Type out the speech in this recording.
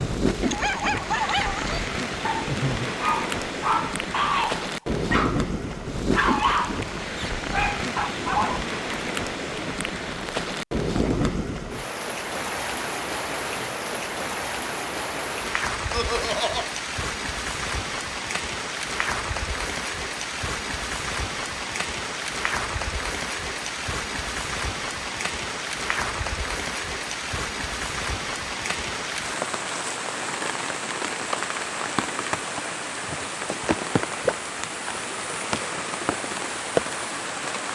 (no speech)